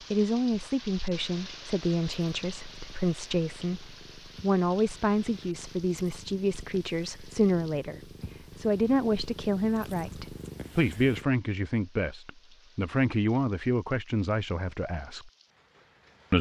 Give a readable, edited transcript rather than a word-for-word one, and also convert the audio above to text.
"It is only a sleeping potion," said the enchantress to Prince Jason. "One always finds a use for these mischievous creatures sooner or later, so I did not wish to kill him outright." "Please be as frank as you think best. The franker you are, the fewer questions I shall have to ask."